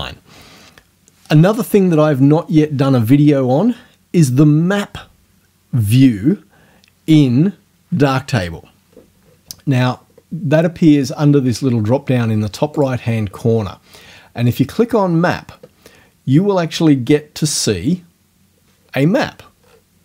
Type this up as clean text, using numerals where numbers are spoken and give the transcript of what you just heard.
Another thing that I've not yet done a video on is the map view in Darktable. Now, that appears under this little drop down in the top right hand corner. And if you click on map, you will actually get to see a map.